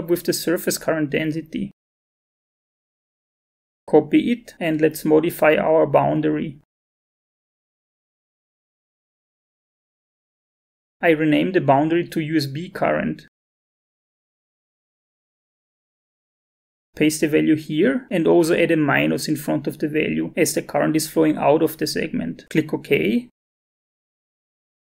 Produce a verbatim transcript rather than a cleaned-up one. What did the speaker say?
with the surface current density. Copy it and let's modify our boundary. I rename the boundary to U S B current. Paste the value here and also add a minus in front of the value as the current is flowing out of the segment. Click OK.